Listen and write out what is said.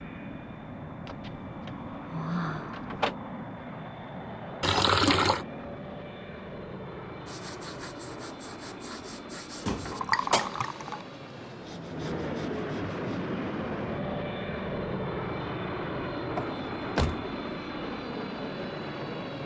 (no speech)